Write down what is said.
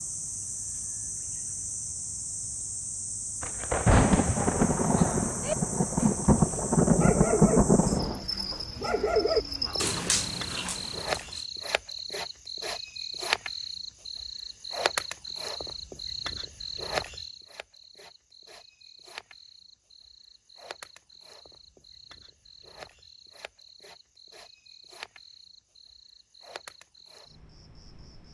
(no speech)